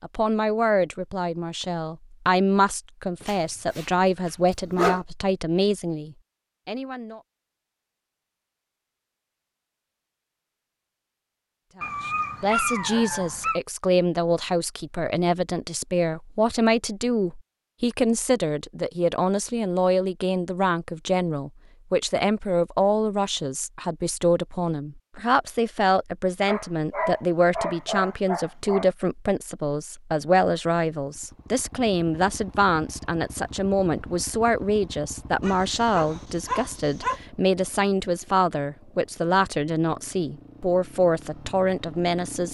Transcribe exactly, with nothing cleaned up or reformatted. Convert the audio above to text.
"Upon my word," replied Marcel, "I must confess that the drive has whetted my appetite amazingly. Anyone not touched?" "Blessed Jesus!" exclaimed the old housekeeper in evident despair. "What am I to do?" He considered that he had honestly and loyally gained the rank of general, which the Emperor of all the Russias had bestowed upon him. Perhaps they felt a presentiment that they were to be champions of two different principles, as well as rivals. This claim, thus advanced and at such a moment, was so outrageous that Marshal, disgusted, made a sign to his father, which the latter did not see, poured forth a torrent of menaces